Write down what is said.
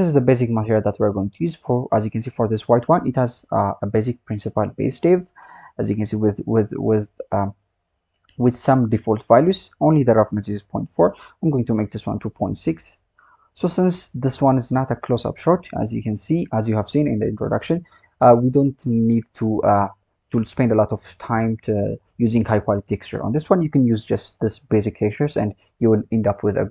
is the basic material that we're going to use for. As you can see, for this white one, it has a basic principal base div, as you can see, with some default values. Only the roughness is 0.4. I'm going to make this one 2.6. So since this one is not a close-up shot, as you can see, as you have seen in the introduction, we don't need to spend a lot of time using high quality texture. On this one, you can use just this basic textures and you will end up with a